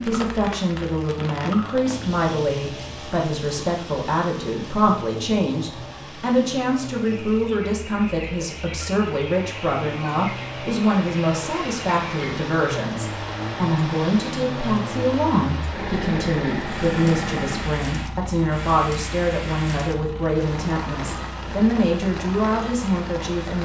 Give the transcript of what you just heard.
His affection for the little man increased mightily, but his respectful attitude promptly changed, and a chance to reprove or discomfit his absurdly rich brother-in-law was one of his most satisfactory diversions. "And I'm going to take Patsy along," he continued, with mischievous grin. Patsy and her father stared at one another with grave intentness. Then the Major drew out his handkerchief and